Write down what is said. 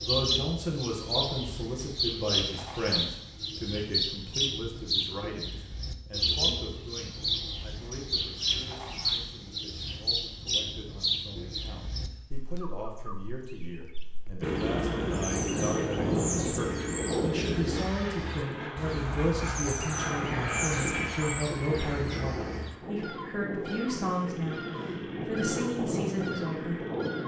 Though Johnson was often solicited by his friends to make a complete list of his writings, and talked of doing it, I believe that the spirit of thinking that all collected on his own account. He put it off from year to year, and at last died without having left the church. I should be sorry to think that engrosses the attention of my friends who have no part in trouble. We've heard few songs now, for the singing season is over.